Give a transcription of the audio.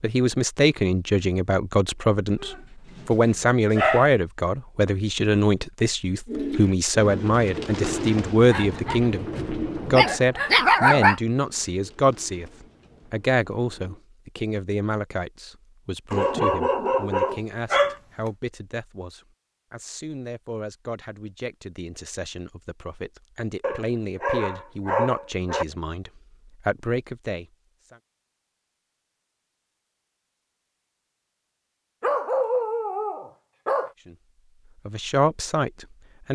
but he was mistaken in judging about God's providence. For when Samuel inquired of God whether he should anoint this youth, whom he so admired and esteemed worthy of the kingdom, God said, "Men do not see as God seeth." Agag also, the king of the Amalekites, was brought to him, and when the king asked how bitter death was, as soon therefore as God had rejected the intercession of the prophet, and it plainly appeared he would not change his mind, at break of day, of a sharp sight,